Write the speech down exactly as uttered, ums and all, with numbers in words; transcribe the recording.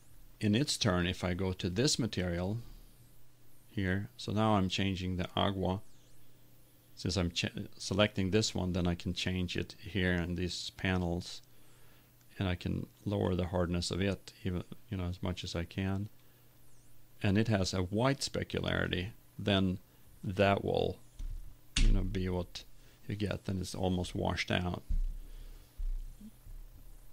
in its turn, if I go to this material here, so now I'm changing the agua. Since I'm ch selecting this one, then I can change it here in these panels, and I can lower the hardness of it, even you know as much as I can. And it has a white specularity. Then that will, you know, be what you get. Then it's almost washed out.